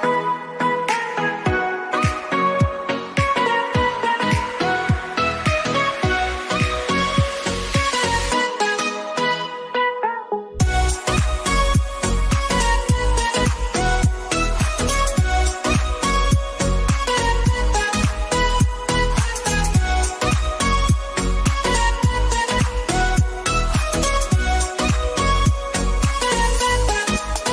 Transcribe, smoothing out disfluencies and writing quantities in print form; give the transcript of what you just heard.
(no speech)